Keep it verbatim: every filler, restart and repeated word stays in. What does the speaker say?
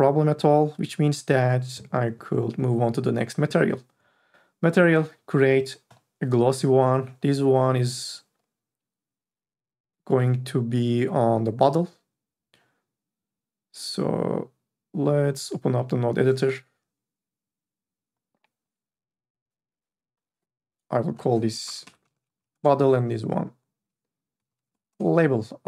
problem at all, which means that I could move on to the next material. Material, create a glossy one. This one is going to be on the bottle. So let's open up the node editor. I will call this bottle and this one label.